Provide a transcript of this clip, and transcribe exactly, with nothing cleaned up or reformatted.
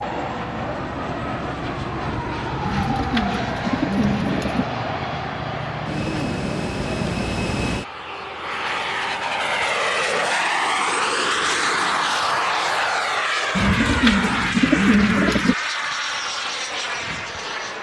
(no speech)